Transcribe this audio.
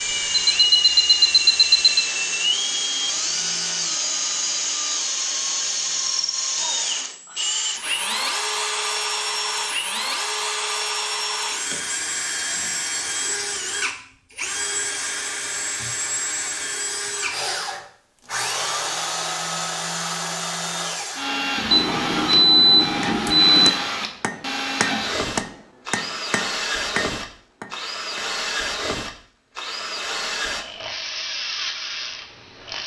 (no speech)